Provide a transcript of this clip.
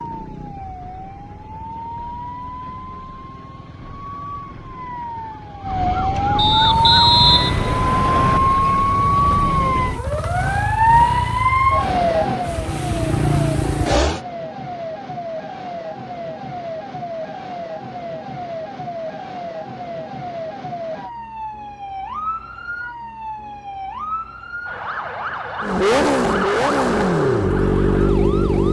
(no speech)